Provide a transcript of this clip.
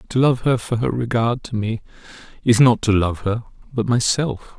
To love her for her regard to me is not to love her, but myself.